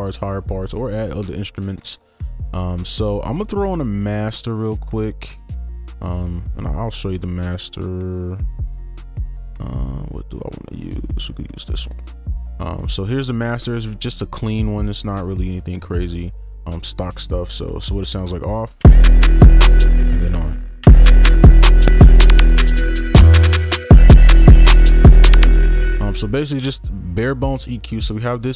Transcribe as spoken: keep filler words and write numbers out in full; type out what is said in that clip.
parts, higher parts, or add other instruments. Um, so I'm gonna throw on a master real quick, um, and I'll show you the master. Uh, what do I want to use? We could use this one. Um, so here's the master. It's just a clean one. It's not really anything crazy. Um, stock stuff. So, so what it sounds like off, and then on. Um, so basically just bare bones E Q. So we have this